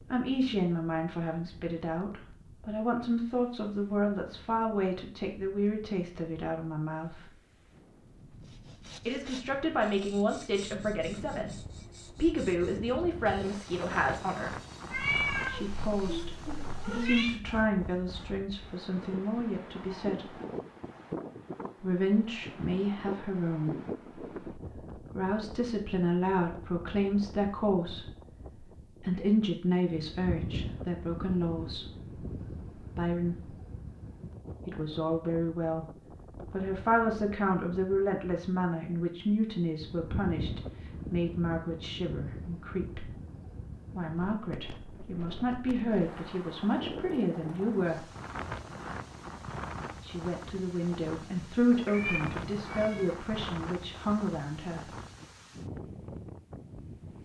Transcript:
I'm easy in my mind for having spit it out, but I want some thoughts of the world that's far away to take the weary taste of it out of my mouth. It is constructed by making 1 stitch and forgetting 7. Peekaboo is the only friend the mosquito has on Earth. She paused. It seemed to try and gather strength for something more yet to be said. Revenge may have her own. Roused discipline aloud proclaims their cause, and injured navies urge their broken laws. Byron. It was all very well, but her father's account of the relentless manner in which mutinies were punished made Margaret shiver and creep. Why, Margaret, you must not be hurt, but he was much prettier than you were. She went to the window and threw it open to dispel the oppression which hung around her.